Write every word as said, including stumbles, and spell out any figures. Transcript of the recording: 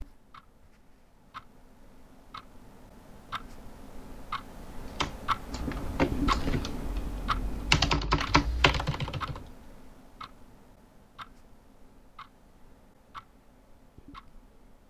(no speech)